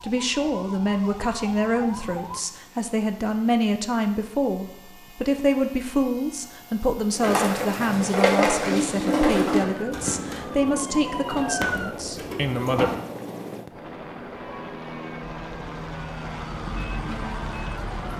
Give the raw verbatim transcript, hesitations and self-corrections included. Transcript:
To be sure, the men were cutting their own throats, as they had done many a time before, but if they would be fools, and put themselves into the hands of a rascally set of paid delegates, they must take the consequence. In the mother.